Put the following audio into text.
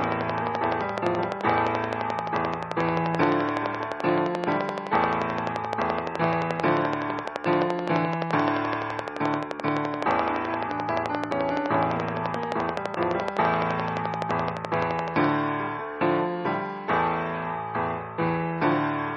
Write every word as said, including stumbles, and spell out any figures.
(no speech)